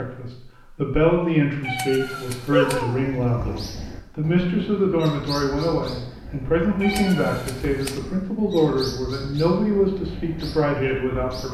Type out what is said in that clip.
breakfast. The bell of the entrance gate was heard to ring loudly. The mistress of the dormitory went away, and presently came back to say that the principal's orders were that nobody was to speak to Friedhead without